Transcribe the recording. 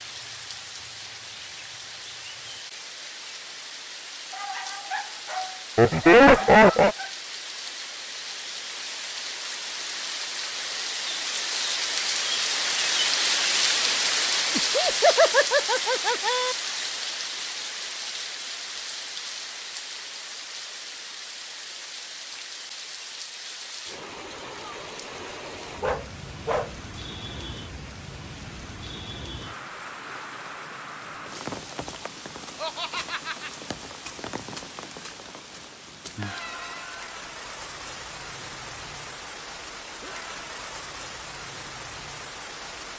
(no speech)